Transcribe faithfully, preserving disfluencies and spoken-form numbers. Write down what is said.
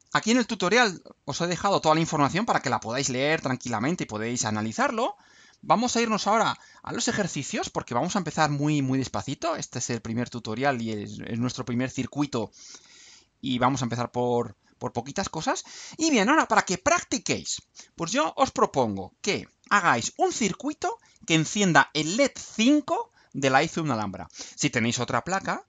aquí en el tutorial os he dejado toda la información para que la podáis leer tranquilamente y podéis analizarlo. Vamos a irnos ahora a los ejercicios porque vamos a empezar muy, muy despacito. Este es el primer tutorial y es, es nuestro primer circuito y vamos a empezar por, por poquitas cosas. Y bien, ahora para que practiquéis, pues yo os propongo que hagáis un circuito que encienda el L E D cinco de la iZoom Alhambra. Si tenéis otra placa,